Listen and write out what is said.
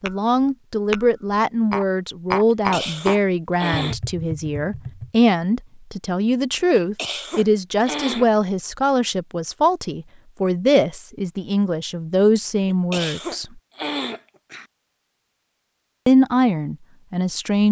The long, deliberate Latin words rolled out very grand to his ear, and, to tell you the truth, it is just as well his scholarship was faulty, for this is the English of those same words. Thin iron and a strange